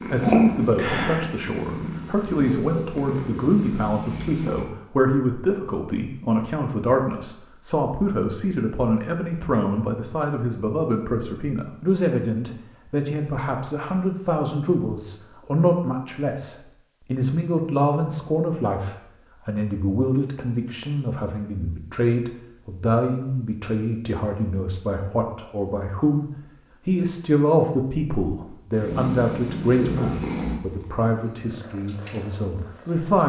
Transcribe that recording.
As soon as the boat touched the shore, Hercules went towards the gloomy palace of Pluto, where he with difficulty, on account of the darkness, saw Pluto seated upon an ebony throne by the side of his beloved Proserpina. It was evident that he had perhaps 100,000 roubles, or not much less. In his mingled love and scorn of life, and in the bewildered conviction of having been betrayed, of dying betrayed he hardly knows by what or by whom, he is still of the people, their undoubted great man, with a private history of his own. Refined